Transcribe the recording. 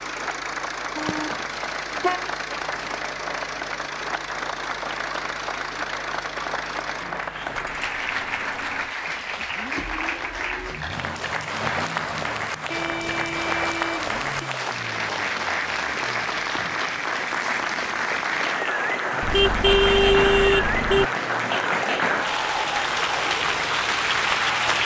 (no speech)